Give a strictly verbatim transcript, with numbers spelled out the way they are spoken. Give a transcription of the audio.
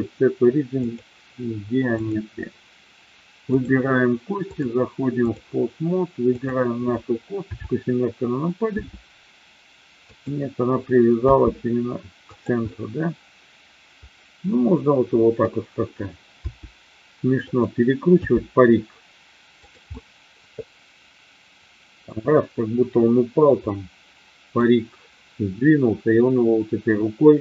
Step Origin геометрия. Выбираем кости, заходим в Fold Mode, выбираем нашу косточку, семерка на нападе. Нет, она привязалась именно к центру, да? Ну, можно вот его так вот как-то смешно перекручивать парик. Раз, как будто он упал, там парик сдвинулся, и он его вот этой рукой